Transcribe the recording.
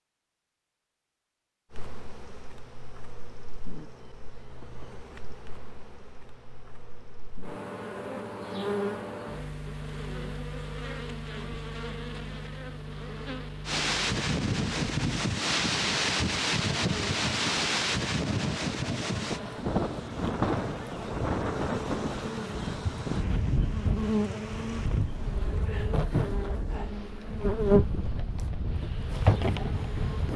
(no speech)